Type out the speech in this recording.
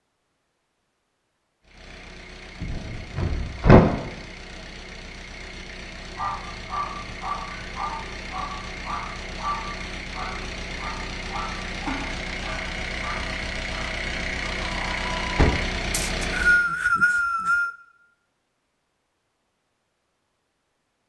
(no speech)